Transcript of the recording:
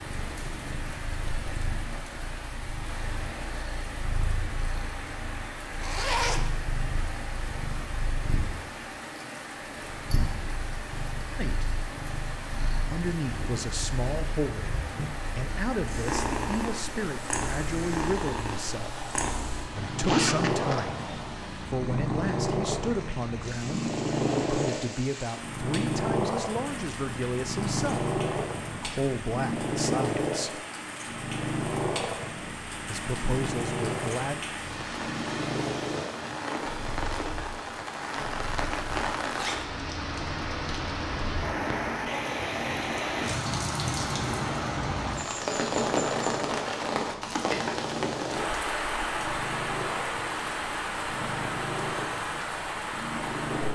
Underneath was a small hole, and out of this the evil spirit gradually wriggled himself. It took some time, for when at last he stood upon the ground, he proved to be about 3 times as large as Virgilius himself, coal black besides. His proposals were glad.